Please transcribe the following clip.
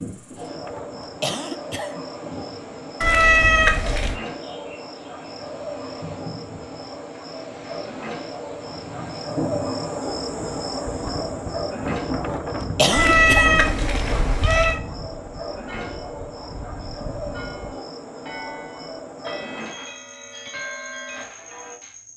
(no speech)